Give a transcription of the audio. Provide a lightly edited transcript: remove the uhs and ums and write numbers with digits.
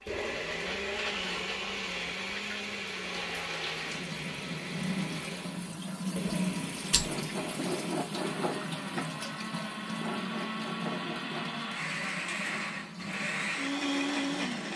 (no speech)